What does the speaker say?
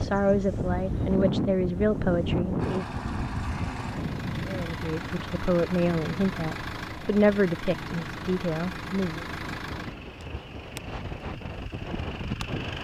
sorrows of life, in which there is real poetry, which the poet may only hint at, but never depict in its detail.